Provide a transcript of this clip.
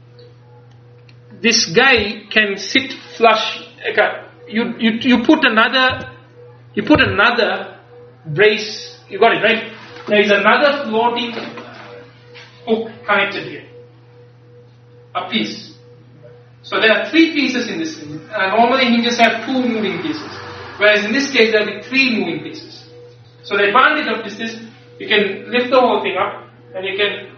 this guy can sit flush. You put another brace. You got it, right? There is another floating hook connected here. A piece. So there are 3 pieces in this thing. Normally you just have 2 moving pieces. Whereas in this case there will be 3 moving pieces. So the advantage of this is you can lift the whole thing up and you can